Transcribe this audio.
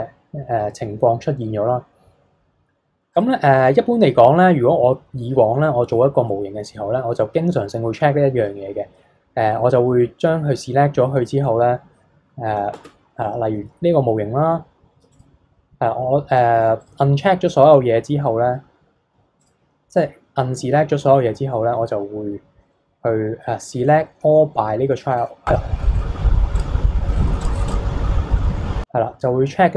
情況出現咗啦。咁咧一般嚟講咧，如果我以往咧我做一個模型嘅時候咧，我就經常性會 check 呢一樣嘢嘅。我就會將佢 select 咗佢之後咧，例如呢個模型啦，我uncheck 咗所有嘢之後咧，即係 unselect 咗所有嘢之後咧，我就會去select all by 呢個 trial 係啦，就會 check